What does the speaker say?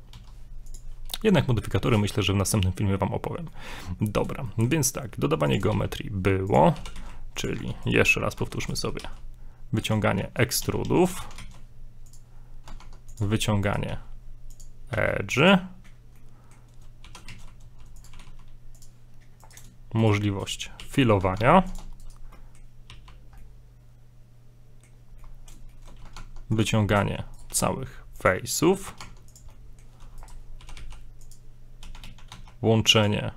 Jednak modyfikatory myślę, że w następnym filmie wam opowiem. Dobra, więc tak, dodawanie geometrii było, czyli jeszcze raz powtórzmy sobie. Wyciąganie ekstrudów, wyciąganie edge, możliwość filowania, wyciąganie całych face'ów, łączenie